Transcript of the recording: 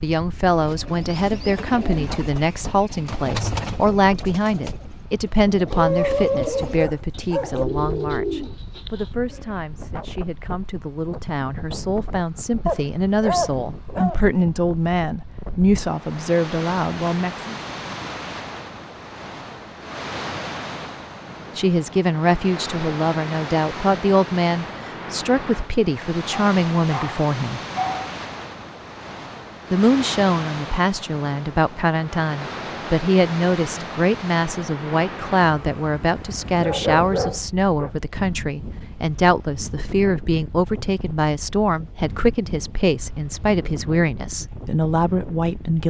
The young fellows went ahead of their company to the next halting place, or lagged behind it. It depended upon their fitness to bear the fatigues of a long march. For the first time since she had come to the little town, her soul found sympathy in another soul. Impertinent old man, Miusov observed aloud while Maxim. She has given refuge to her lover, no doubt, thought the old man, struck with pity for the charming woman before him. The moon shone on the pasture land about Carentan, but he had noticed great masses of white cloud that were about to scatter showers of snow over the country, and doubtless the fear of being overtaken by a storm had quickened his pace in spite of his weariness. An elaborate white and